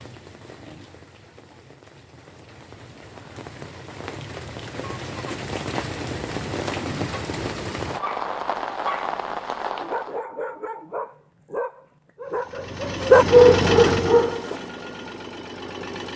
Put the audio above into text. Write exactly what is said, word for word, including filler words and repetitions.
(no speech)